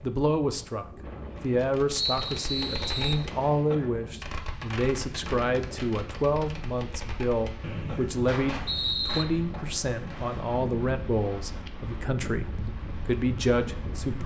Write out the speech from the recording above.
The blow was struck. The aristocracy obtained all they wished when they subscribed to a 12-months bill which levied 20% on all the rent rolls of the country, could be judge supreme.